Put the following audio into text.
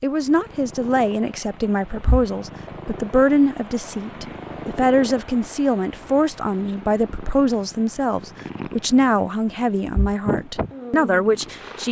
It was not his delay in accepting my proposals, but the burden of deceit, the fetters of concealment forced on me by the proposals themselves, which now hung heavy on my heart. Another, which she